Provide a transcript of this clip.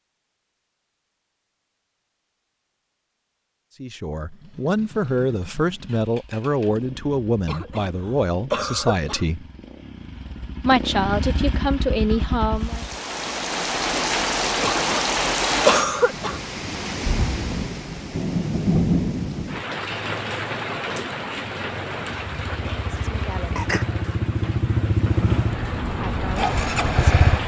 Seashore won for her the first medal ever awarded to a woman by the Royal Society. My child, if you come to any harm...